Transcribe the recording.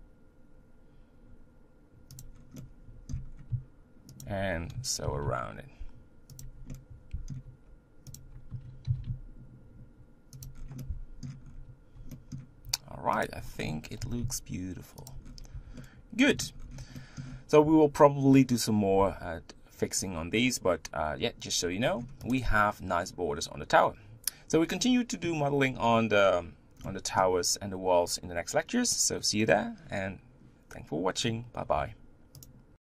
And so around it. Alright, I think it looks beautiful. Good. So we will probably do some more fixing on these, but yeah, just so you know, we have nice borders on the tower. So we continue to do modeling on the towers and the walls in the next lectures. So see you there, and thanks for watching. Bye bye.